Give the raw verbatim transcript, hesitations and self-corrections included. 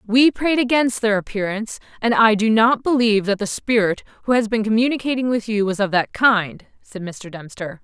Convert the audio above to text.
We prayed against their appearance, and I do not believe that the spirit who has been communicating with you was of that kind," said Mister Dempster.